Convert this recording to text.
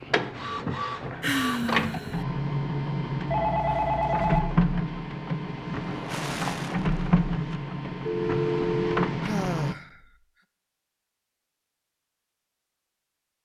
(no speech)